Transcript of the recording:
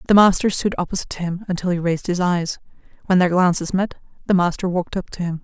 The master stood opposite to him until he raised his eyes. When their glances met, the master walked up to him.